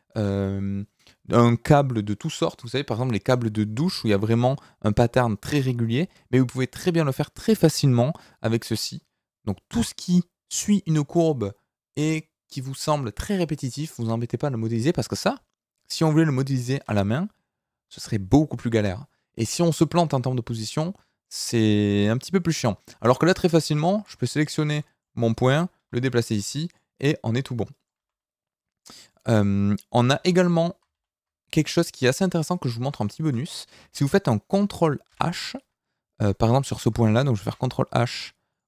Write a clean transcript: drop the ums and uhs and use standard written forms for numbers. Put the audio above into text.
un câble de toutes sortes. Vous savez, par exemple, les câbles de douche où il y a vraiment un pattern très régulier, mais vous pouvez très bien le faire très facilement avec ceci. Donc tout ce qui suit une courbe et qui vous semble très répétitif, vous embêtez pas à le modéliser parce que ça, si on voulait le modéliser à la main, ce serait beaucoup plus galère. Et si on se plante en termes de position, c'est un petit peu plus chiant. Alors que là, très facilement, je peux sélectionner mon point, le déplacer ici, et on est tout bon. On a également quelque chose qui est assez intéressant que je vous montre en petit bonus. Si vous faites un CTRL H, par exemple sur ce point-là, donc je vais faire CTRL H